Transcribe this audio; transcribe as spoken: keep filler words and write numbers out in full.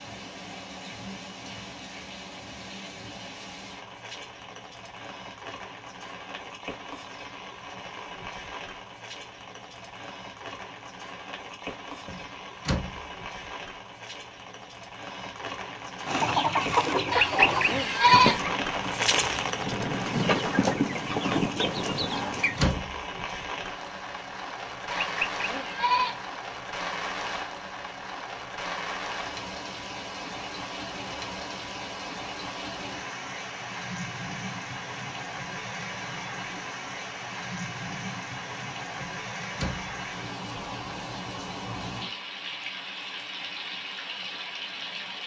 (no speech)